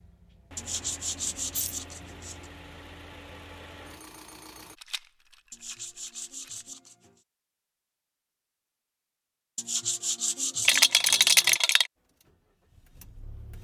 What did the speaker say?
(no speech)